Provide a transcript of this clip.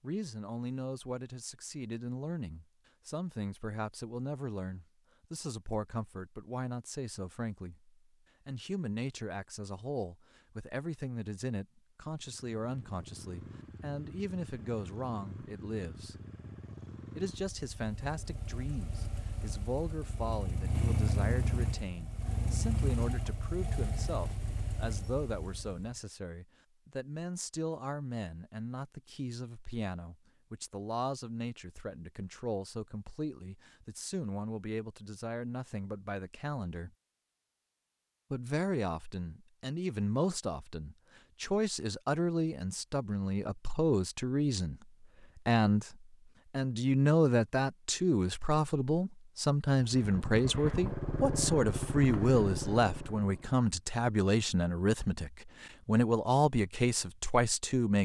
Reason only knows what it has succeeded in learning. Some things perhaps it will never learn. This is a poor comfort, but why not say so frankly? And human nature acts as a whole, with everything that is in it, consciously or unconsciously, and even if it goes wrong, it lives. It is just his fantastic dreams, his vulgar folly that he will desire to retain, simply in order to prove to himself, as though that were so necessary, that men still are men and not the keys of a piano, which the laws of nature threaten to control so completely that soon one will be able to desire nothing but by the calendar. But very often, and even most often, choice is utterly and stubbornly opposed to reason. And do you know that that too is profitable, sometimes even praiseworthy? What sort of free will is left when we come to tabulation and arithmetic, when it will all be a case of twice 2 makes